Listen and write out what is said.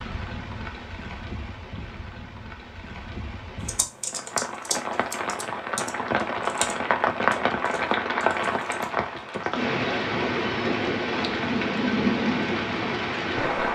(no speech)